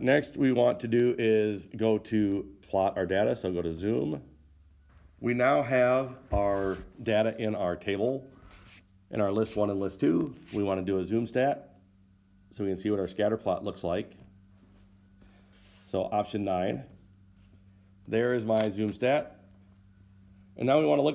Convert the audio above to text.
Next we want to do is go to plot our data. So go to zoom. We now have our data in our table, in our list 1 and list 2. We want to do a zoom stat so we can see what our scatter plot looks like. So option 9. There is my zoom stat. And now we want to look